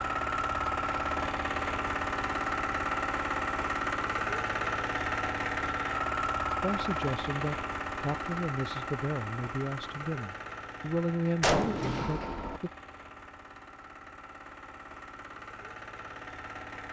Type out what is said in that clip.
By suggesting that Captain and Mrs. De Baron may be asked to dinner. He willingly invited them, but